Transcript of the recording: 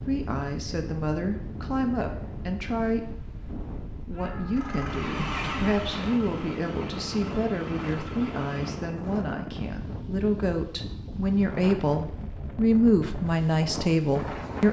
"3 Eyes," said the mother, "climb up and try what you can do. Perhaps you will be able to see better with your 3 eyes than 1 eye can." "Little goat, when you're able, remove my nice table."